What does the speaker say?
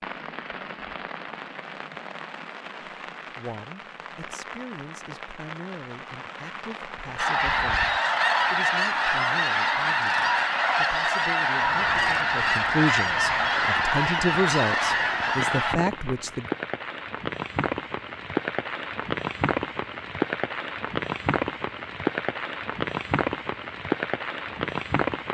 Experience is primarily an active-passive effect. It is not primarily cognitive. The possibility of hypothetical conclusions, of tentative results, is the fact which the